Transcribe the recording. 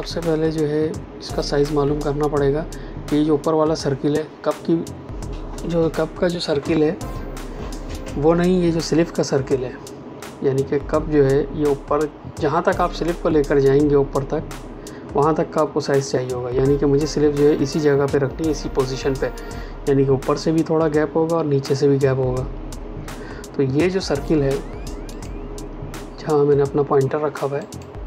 सबसे पहले जो है इसका साइज़ मालूम करना पड़ेगा कि जो ऊपर वाला सर्किल है कप का जो सर्किल है वो नहीं, ये जो स्लिप का सर्किल है, यानी कि कप जो है ये ऊपर जहाँ तक आप स्लिप को लेकर जाएंगे ऊपर तक वहाँ तक का आपको साइज़ चाहिए होगा। यानी कि मुझे स्लिप जो है इसी जगह पे रखनी है, इसी पोजीशन पे, यानी कि ऊपर से भी थोड़ा गैप होगा और नीचे से भी गैप होगा। तो ये जो सर्किल है जहाँ मैंने अपना पॉइंटर रखा हुआ है